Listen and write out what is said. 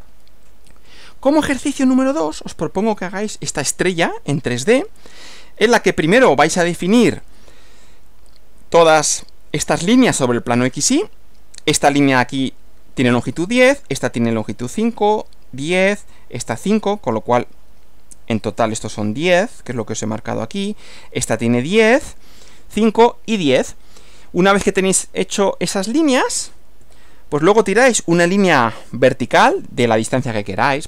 Como ejercicio número 2, os propongo que hagáis esta estrella en 3D, en la que primero vais a definir todas estas líneas sobre el plano XY. Esta línea aquí tiene longitud 10, esta tiene longitud 5, 10, esta 5, con lo cual en total estos son 10, que es lo que os he marcado aquí. Esta tiene 10, 5 y 10. Una vez que tenéis hecho esas líneas, pues luego tiráis una línea vertical de la distancia que queráis.